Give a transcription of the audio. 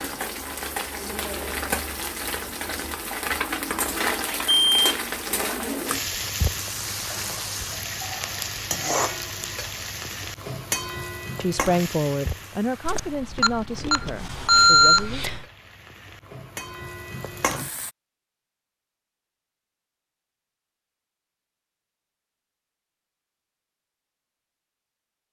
She sprang forward, and her confidence did not deceive her. The resolute